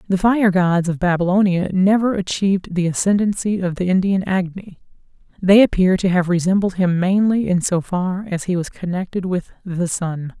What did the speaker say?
The fire gods of Babylonia never achieved the ascendancy of the Indian Agni. They appear to have resembled him mainly insofar as he was connected with the sun.